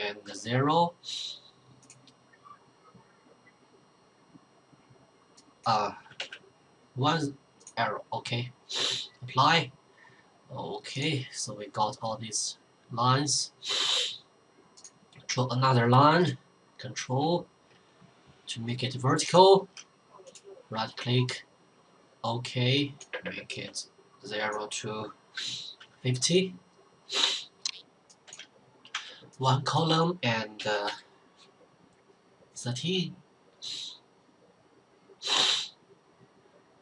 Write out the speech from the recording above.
and the 0 1 arrow. Okay, apply. Okay, so we got all these lines. Draw another line, control to make it vertical, right click, okay, make it 0 to 50, 1 column and 13.